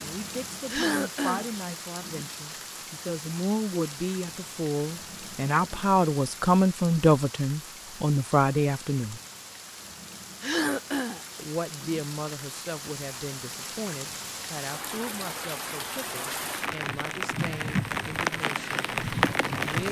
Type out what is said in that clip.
We fixed the plan Friday night for our adventure because the moon would be at the full and our powder was coming from Doverton on the Friday afternoon. What dear mother herself would have been disappointed had I proved myself so quickly and my disdain, indignation,